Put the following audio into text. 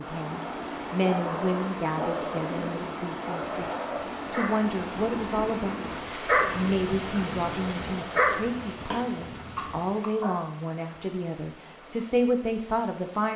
Men and women gathered together in little groups in the streets to wonder what it was all about. Neighbors came dropping into Mrs. Tracy's parlor all day long, one after the other, to say what they thought of the fine